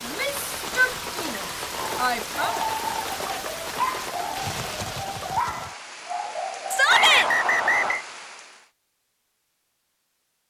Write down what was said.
Mr. Peanut, I've come. Stop it!